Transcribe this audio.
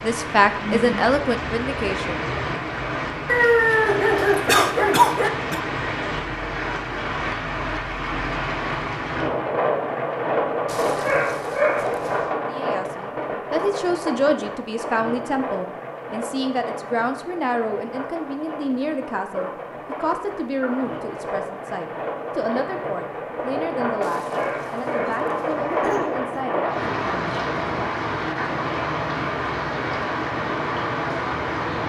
This fact is an eloquent vindication. Ieyasu that he chose Sajoji to be his family temple, and seeing that its grounds were narrow and inconveniently near the castle, he caused it to be removed to its present site, to another court, plainer than the last, and at the back the overground inside it.